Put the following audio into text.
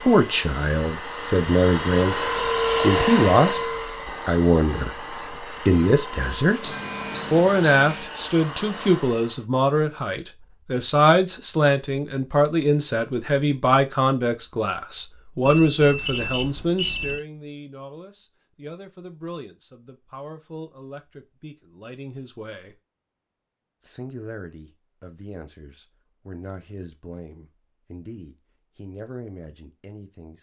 "Poor child," said Mary Grant. "Is he lost, I wonder, in this desert?" Fore and aft stood two cupolas of moderate height, their sides slanting and partly inset with heavy biconvex glass, one reserved for the helmsman steering the Nautilus, the other for the brilliance of the powerful electric beacon lighting his way. The singularity of the answers were not his blame. Indeed, he never imagined anything